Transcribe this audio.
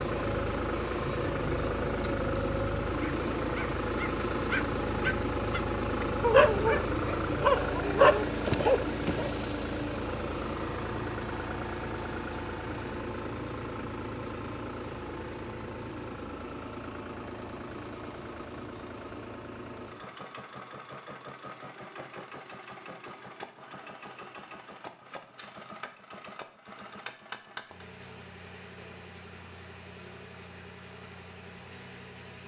(no speech)